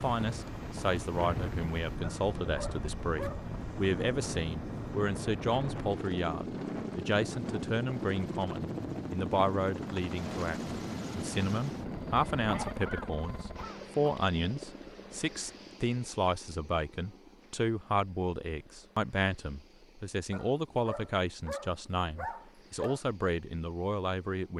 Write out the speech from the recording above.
finest, says the writer whom we have consulted as to this breed, we have ever seen were in Sir John's poultry yard, adjacent to Turnham Green Common, in the by-road leading to Acton, with cinnamon, half an ounce of peppercorns, 4 onions, 6 thin slices of bacon, 2 hard-boiled eggs. White Bantam, possessing all the qualifications just named, is also bred in the Royal Aviary at